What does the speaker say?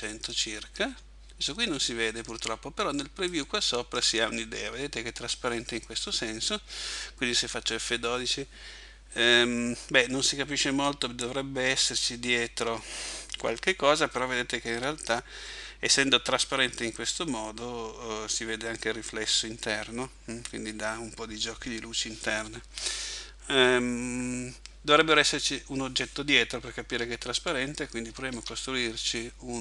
100 circa. Adesso qui non si vede purtroppo, però nel preview qua sopra si ha un'idea, vedete che è trasparente in questo senso. Quindi se faccio F12, non si capisce molto, dovrebbe esserci dietro qualche cosa, però vedete che in realtà, essendo trasparente in questo modo, si vede anche il riflesso interno, quindi dà un po' di giochi di luci interne. Dovrebbero esserci un oggetto dietro per capire che è trasparente, quindi proviamo a costruirci un